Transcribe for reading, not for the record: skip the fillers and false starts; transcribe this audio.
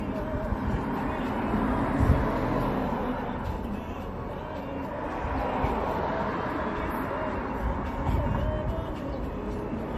(no speech)